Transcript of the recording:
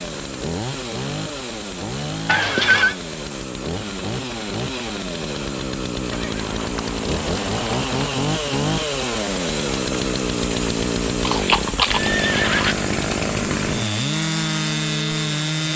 (no speech)